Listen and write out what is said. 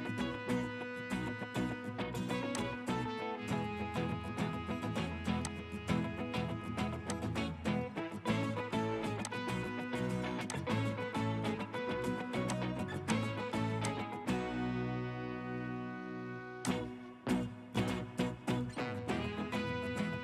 (no speech)